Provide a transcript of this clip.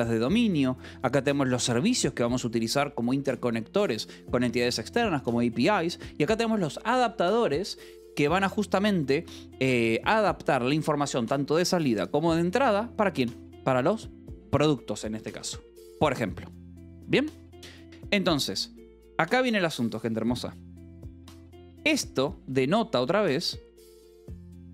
de dominio. Acá tenemos los servicios que vamos a utilizar como interconectores con entidades externas, como APIs. Y acá tenemos los adaptadores que van a justamente adaptar la información tanto de salida como de entrada. ¿Para quién? Para los productos en este caso, por ejemplo. ¿Bien? Entonces, acá viene el asunto, gente hermosa. Esto denota otra vez